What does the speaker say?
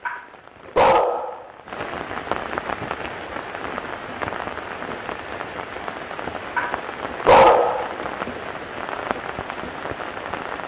(no speech)